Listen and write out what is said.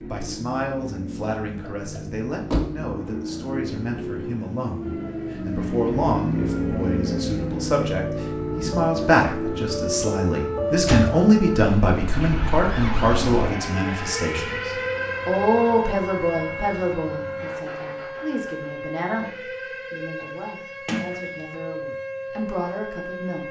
By smiles and flattering caresses they let him know that the stories are meant for him alone, and before long, if the boy is a suitable subject, he smiles back just as slyly. This can only be done by becoming part and parcel of its manifestations. "Oh, peddler boy, he said to him, "please give me a banana." The Image of Life answered never a word, and brought her a cup of milk.